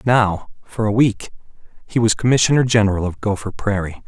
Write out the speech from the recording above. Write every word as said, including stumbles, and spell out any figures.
Now, for a week, he was Commissioner General of Gopher Prairie.